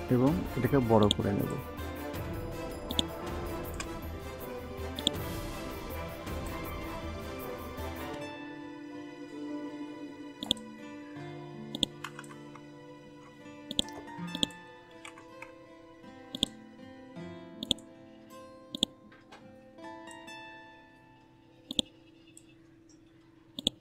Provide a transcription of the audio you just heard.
এবং এটাকে বড় করে নেব।